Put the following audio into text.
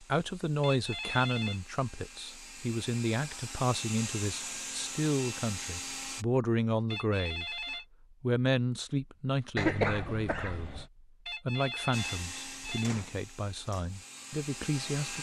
Out of the noise of cannon and trumpets, he was in the act of passing into this still country, bordering on the grave, where men sleep nightly in their grave clothes, and like phantoms communicate by sign. The ecclesiastic